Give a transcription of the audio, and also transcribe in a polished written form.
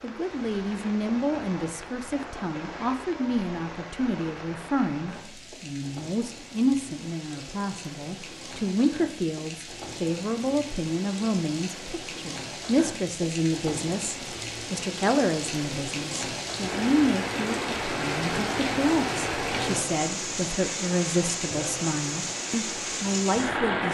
The good lady's nimble and discursive tongue offered me an opportunity of referring, in the most innocent manner possible, to Winterfield's favorable opinion of Romayne's picture. Mistress is in the business. Mr. Keller is in the business. Let me make you acquainted with the girls, she said with her irresistible smile. My life would be